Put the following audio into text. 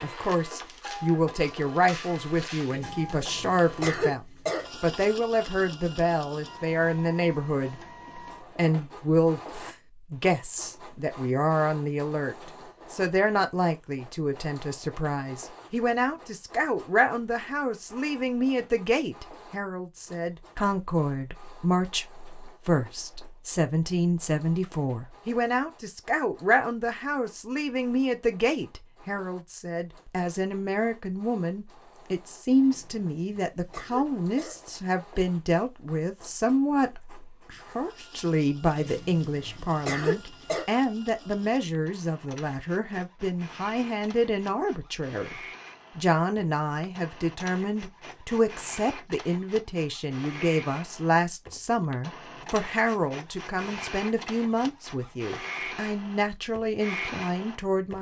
Of course, you will take your rifles with you and keep a sharp lookout. But they will have heard the bell if they are in the neighborhood, and will guess that we are on the alert. So they're not likely to attempt a surprise." "He went out to scout round the house, leaving me at the gate," Harold said. Concord, March 1st, 1774. "He went out to scout round the house, leaving me at the gate," Harold said. "As an American woman, it seems to me that the colonists have been dealt with somewhat harshly by the English Parliament, and that the measures of the latter have been high-handed and arbitrary. John and I have determined to accept the invitation you gave us last summer for Harold to come and spend a few months with you. I'm naturally inclined toward